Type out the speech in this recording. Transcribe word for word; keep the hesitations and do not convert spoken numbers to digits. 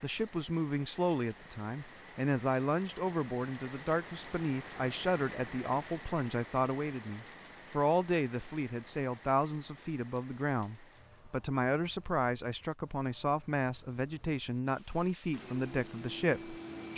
The ship was moving slowly at the time, and as I lunged overboard into the darkness beneath, I shuddered at the awful plunge I thought awaited me. For all day the fleet had sailed thousands of feet above the ground, but to my utter surprise I struck upon a soft mass of vegetation not twenty feet from the deck of the ship.